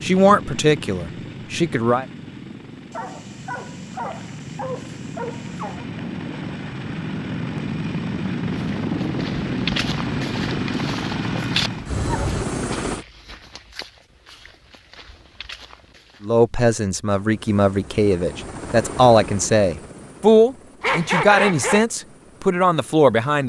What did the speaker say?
She weren't particular. She could write. Low peasants, Mavriki Mavrikeyevich. That's all I can say. Fool! Ain't you got any sense? Put it on the floor behind